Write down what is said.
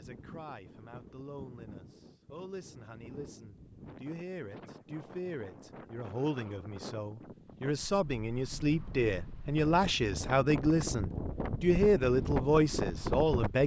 As a cry from out the loneliness. Oh listen, honey, listen. Do you hear it? Do you fear it? You're a holding of me so. You're a sobbing in your sleep, dear, and your lashes, how they glisten. Do you hear the little voices, all a begging